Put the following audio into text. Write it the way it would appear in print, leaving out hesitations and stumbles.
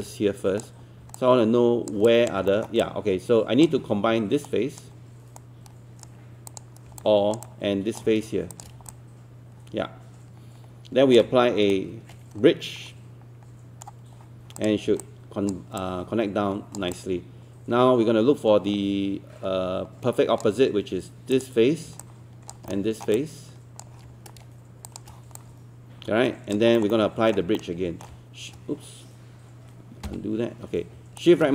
here first. So I want to know where are the, okay, so I need to combine this face and this face here. Then we apply a bridge and it should connect down nicely. Now we're going to look for the perfect opposite, which is this face and this face. Alright, and then we're going to apply the bridge again. Oops, undo that. Okay, shift right